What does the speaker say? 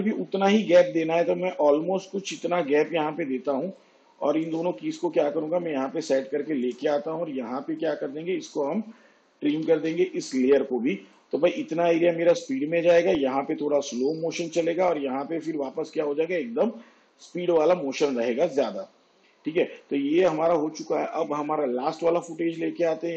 भी उतना ही गैप देना है, तो मैं ऑलमोस्ट कुछ इतना गैप यहाँ पे देता हूँ और इन दोनों कीज को क्या करूंगा मैं यहाँ पे सेट करके लेके आता हूँ और यहाँ पे क्या कर देंगे, इसको हम ट्रिम कर देंगे इस लेयर को भी। तो भाई इतना एरिया मेरा स्पीड में जाएगा, यहाँ पे थोड़ा स्लो मोशन चलेगा और यहाँ पे फिर वापस क्या हो जाएगा, एकदम स्पीड वाला मोशन रहेगा ज्यादा। ठीक है, तो ये हमारा हो चुका है। अब हमारा लास्ट वाला फुटेज लेके आते हैं।